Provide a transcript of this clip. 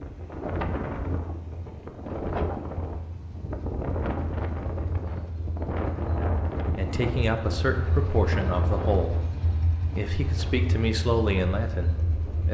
and taking up a certain proportion of the whole. If he could speak to me slowly in Latin,